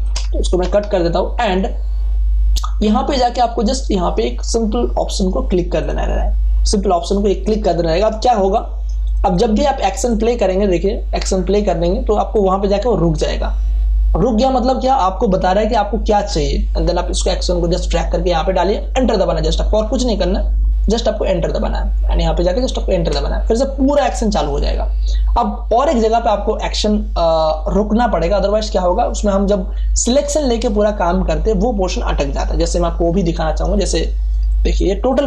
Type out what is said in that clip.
तो इसको मैं कट कर देता हूँ एंड यहाँ पे जाके आपको जस्ट यहाँ पे एक सिंपल ऑप्शन को क्लिक कर देना है, सिंपल ऑप्शन को एक क्लिक कर देना रहेगा। अब क्या होगा, अब जब भी आप एक्शन प्ले करेंगे, देखिए एक्शन प्ले कर देंगे तो आपको वहां पे जाके वो रुक जाएगा। रुक गया मतलब क्या, आपको बता रहा है कि आपको क्या चाहिए एंड देन आप इसको एक्शन को जस्ट ड्रैग करके यहाँ पे डालिए, एंटर दबाना जस्ट, आपको और कुछ नहीं करना, जस्ट आपको एंटर दबाना है एंड यहाँ पे जाके जस्ट आपको एंटर दबाना है, फिर से पूरा एक्शन चालू हो जाएगा। अब और एक जगह पे आपको एक्शन रुकना पड़ेगा, अदरवाइज क्या होगा, उसमें हम जब सिलेक्शन लेके पूरा काम करते हैं वो पोर्शन अटक जाता है। जैसे मैं आपको वो भी दिखाना चाहूंगा, जैसे देखिए ये टोटल